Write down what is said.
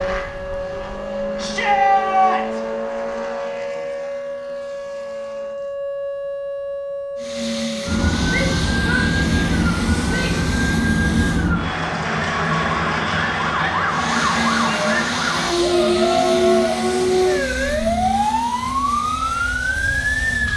(no speech)